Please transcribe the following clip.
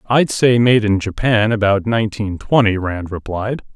I'd say made in Japan about 1920, Rand replied.